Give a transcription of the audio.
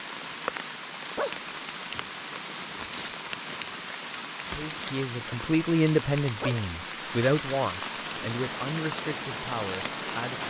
He is a completely independent being, without wants, and with unrestricted power, adequate